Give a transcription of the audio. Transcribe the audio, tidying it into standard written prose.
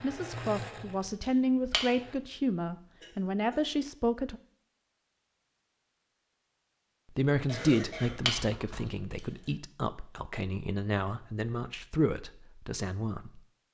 Mrs. Croft was attending with great good humour, and whenever she spoke at all, the Americans did make the mistake of thinking they could eat up El Caney in an hour and then march through it to San Juan.